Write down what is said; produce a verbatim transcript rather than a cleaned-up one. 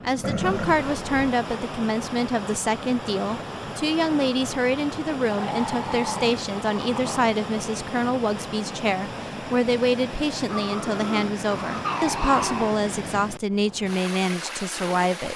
As the trump card was turned up at the commencement of the second deal, two young ladies hurried into the room and took their stations on either side of Missus Colonel Wugsby's chair, where they waited patiently until the hand was over. As possible as exhausted nature may manage to survive it.